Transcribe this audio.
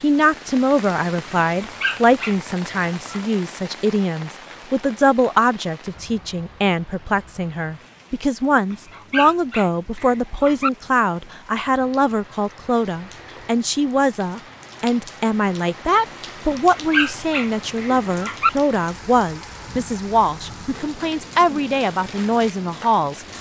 He knocked him over, I replied, liking sometimes to use such idioms, with the double object of teaching and perplexing her. Because once, long ago, before the poison cloud, I had a lover called Clodagh, and she was And am I like that? But what were you saying that your lover, Clodagh, was? Mrs. Walsh, who complains every day about the noise in the halls,